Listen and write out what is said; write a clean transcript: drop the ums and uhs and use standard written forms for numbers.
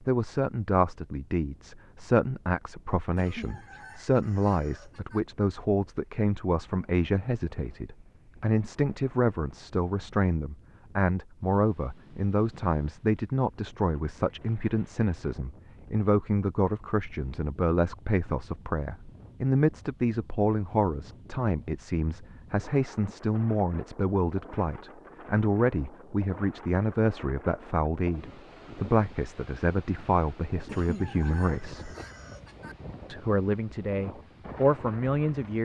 There were certain dastardly deeds, certain acts of profanation, certain lies at which those hordes that came to us from Asia hesitated. An instinctive reverence still restrained them, and, moreover, in those times they did not destroy with such impudent cynicism, invoking the God of Christians in a burlesque pathos of prayer. In the midst of these appalling horrors, time, it seems, has hastened still more in its bewildered flight, and already we have reached the anniversary of that foul deed, the blackest that has ever defiled the history of the human race. Who are living today, or for millions of years